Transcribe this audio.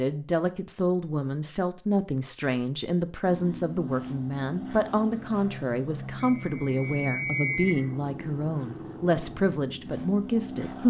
The delicate-souled woman felt nothing strange in the presence of the working man, but on the contrary was comfortably aware of a being like her own, less privileged but more gifted, who